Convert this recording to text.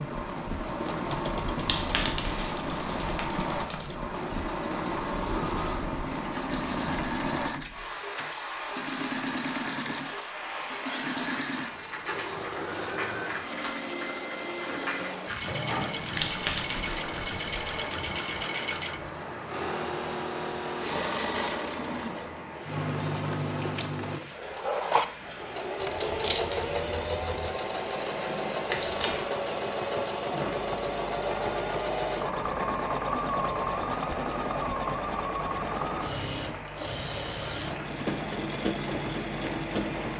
(no speech)